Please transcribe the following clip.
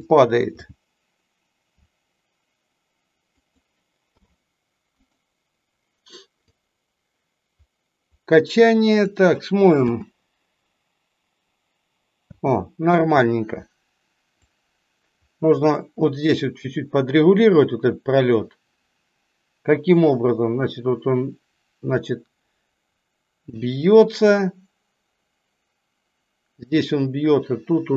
падает. Качание, так, смоем. О, нормальненько. Можно вот здесь вот чуть-чуть подрегулировать вот этот пролет. Каким образом? Значит, вот он, значит, бьется. Здесь он бьется, тут